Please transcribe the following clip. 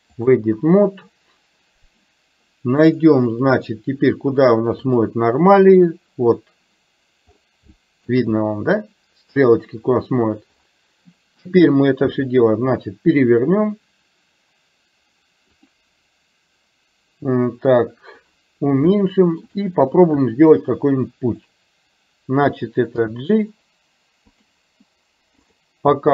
в Edit Mode. Найдем, значит, теперь куда у нас моет нормали. Вот. Видно вам, да? Стрелочки куда моет. Теперь мы это все дело, значит, перевернем. Так, уменьшим и попробуем сделать какой-нибудь путь. Значит, это G. Пока